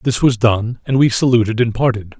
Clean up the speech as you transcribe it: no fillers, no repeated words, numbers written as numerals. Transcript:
This was done, and we saluted and parted.